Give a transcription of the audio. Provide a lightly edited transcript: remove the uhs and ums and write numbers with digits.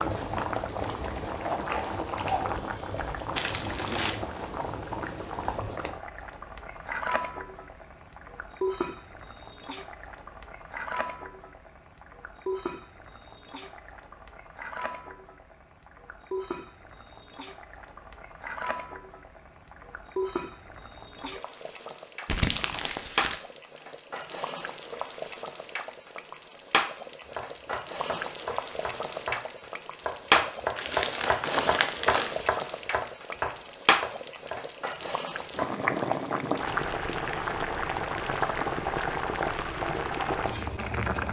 (no speech)